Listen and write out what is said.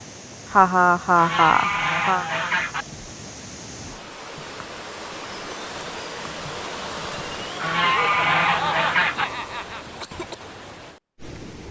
Ha ha ha ha. Ha ha.